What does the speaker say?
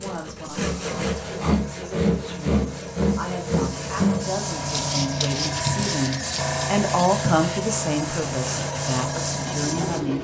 Once, when I was going to the movies in Richmond, I had found half a dozen pigeons waiting to see them, and all come for the same purpose, that of securing honey.